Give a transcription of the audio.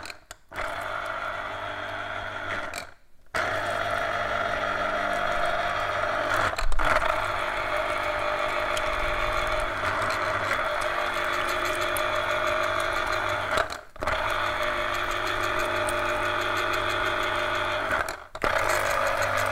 (no speech)